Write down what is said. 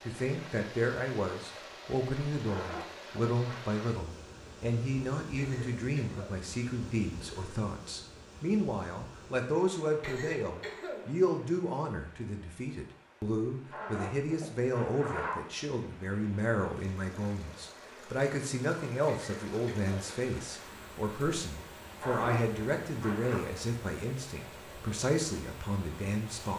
To think that there I was, opening the door, little by little, and he not even to dream of my secret deeds or thoughts. Meanwhile, let those who have prevailed yield due honor to the defeated. Blue, with a hideous veil over it that chilled the very marrow in my bones. But I could see nothing else of the old man's face, or person, for I had directed the ray as if by instinct, precisely upon the damned spot.